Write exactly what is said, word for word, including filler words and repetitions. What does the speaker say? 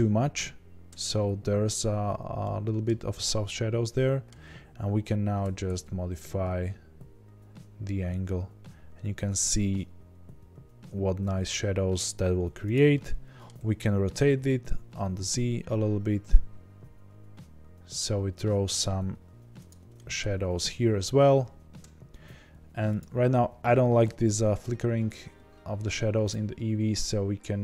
too much, so there's a, a little bit of soft shadows there, and we can now just modify the angle, and you can see what nice shadows that will create. We can rotate it on the Z a little bit, so it throws some shadows here as well. And right now I don't like this uh, flickering of the shadows in the Eevee, so we can